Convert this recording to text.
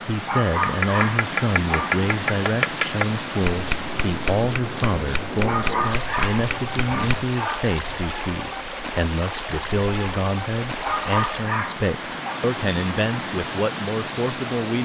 He said, and on his son with rays direct shone full, he all his father full expressed in equity into his face received, and thus the filial Godhead answering spake. Or can invent with what more forcible we